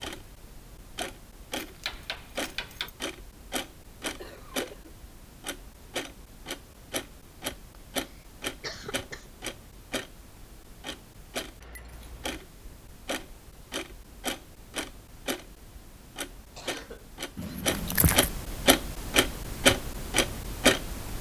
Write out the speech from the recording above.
(no speech)